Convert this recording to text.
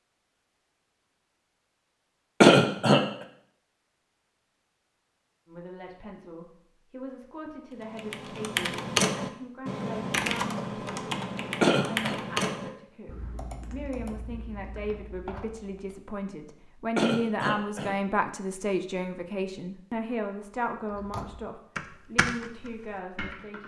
with a lead pencil. He was escorted to the head of the table and congratulated on the coup. Miriam was thinking that David would be bitterly disappointed when he knew that Anne was going back to the States during vacation. On her heel, the stout girl marched off, leaving the two girls in a state of